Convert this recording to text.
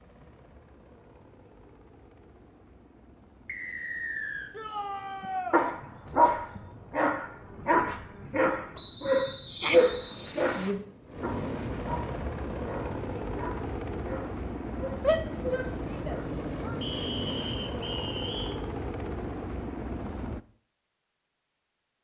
Shit!